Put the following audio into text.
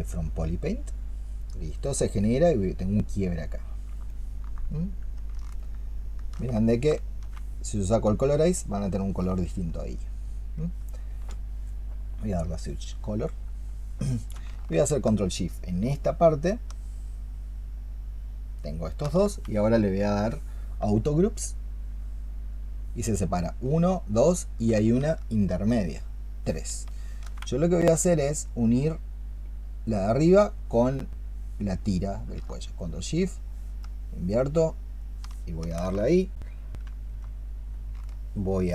from Polypaint. Listo, se genera y tengo un quiebre acá. Miren de que si yo saco el Colorize van a tener un color distinto ahí. Voy a darle a Switch Color. Voy a hacer Control Shift en esta parte. Tengo estos dos y ahora le voy a dar Auto Groups y se separa 1, 2 y hay una intermedia 3. Yo lo que voy a hacer es unir la de arriba con la tira del cuello. Control Shift, invierto y voy a darle ahí. Voy